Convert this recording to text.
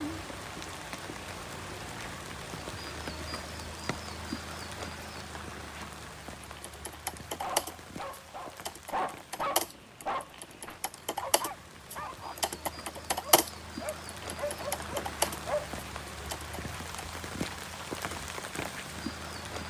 (no speech)